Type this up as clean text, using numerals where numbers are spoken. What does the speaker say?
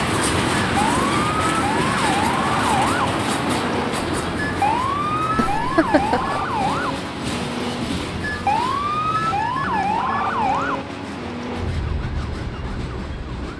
(no speech)